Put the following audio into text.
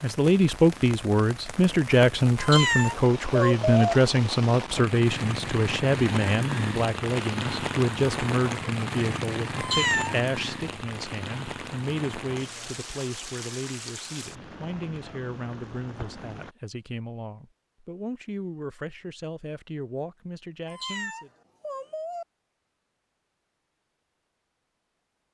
As the lady spoke these words, Mr. Jackson turned from the coach where he had been addressing some observations to a shabby man in black leggings who had just emerged from the vehicle with a thick ash stick in his hand and made his way to the place where the ladies were seated, winding his hair around the brim of his hat as he came along. "But won't you refresh yourself after your walk, Mr. Jackson?" said